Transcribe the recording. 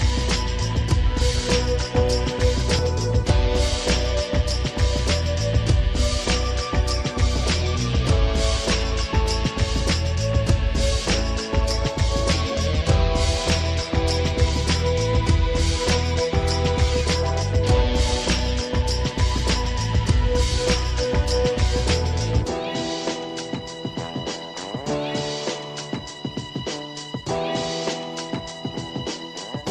(no speech)